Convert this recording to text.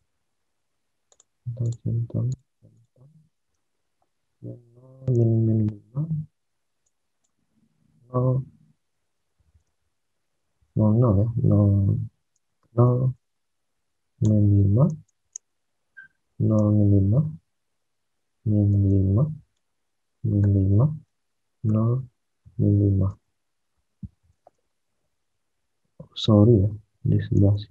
centang min 0 ya, 0 min 5 0 min 5 min 5 min 5 0 min 5. Sorry ya, di sebelah sini